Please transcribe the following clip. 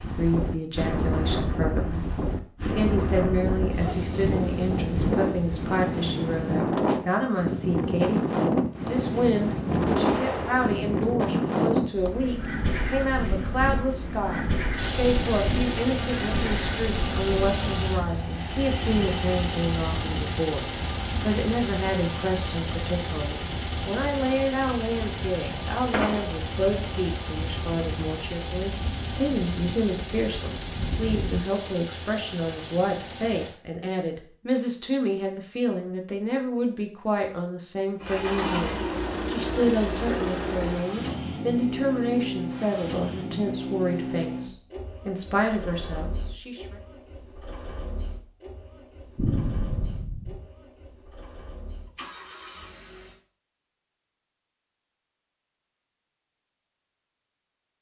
breathed the ejaculation fervently. And he said merely, as he stood in the entrance puffing his pipe as she rode out, "Got him, I see, Katie. This wind, which had kept Prouty indoors for close to a week, came out of a cloudless sky, save for a few innocent-looking streaks on the western horizon." He had seen this wind thing often before, but it never had impressed him particularly. "When I land, I'll land big. I'll land with both feet," he responded more cheerfully. Katie resumed a fiercely pleased and hopeful expression on his wife's face, and added, "Mrs. Toomey had the feeling that they never would be quite on the same footing again." She stood uncertainly for a moment, then determination settled on her tense, worried face. In spite of herself, she shrank.